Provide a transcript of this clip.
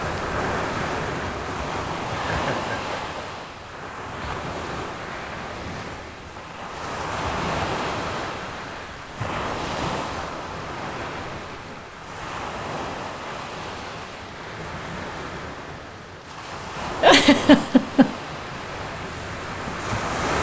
(no speech)